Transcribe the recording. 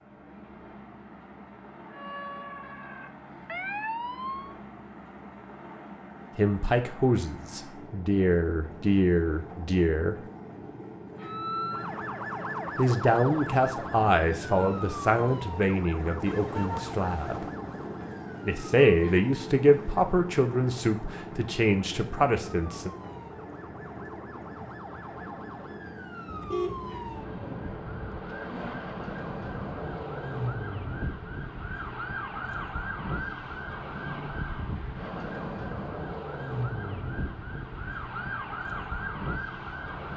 Him pike hoses. Dear, dear, dear. His downcast eyes followed the silent veining of the oaken slab. They say they used to give pauper children soup to change to Protestants.